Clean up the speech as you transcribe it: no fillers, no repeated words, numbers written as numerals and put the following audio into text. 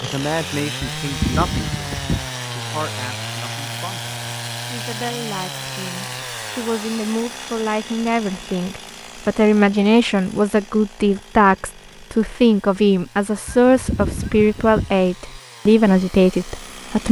His imagination thinks nothing clear. His heart asks nothing from him. Isabel liked him. He was in the mood for liking everything, but her imagination was a good deal taxed to think of him as a source of spiritual aid. Ivan hesitated.